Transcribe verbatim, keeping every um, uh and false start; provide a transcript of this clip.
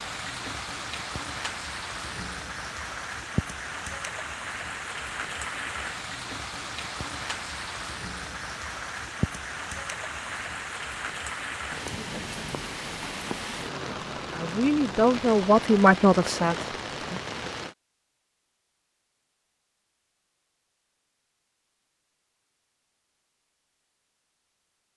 I really don't know what he might not have said.